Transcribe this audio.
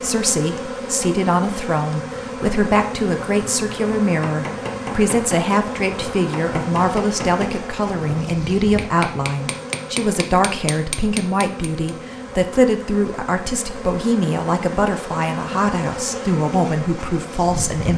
Circe, seated on a throne, with her back to a great circular mirror, presents a half-draped figure of marvelous delicate coloring and beauty of outline. She was a dark-haired, pink and white beauty that flitted through artistic bohemia like a butterfly in a hothouse through a woman who proved false and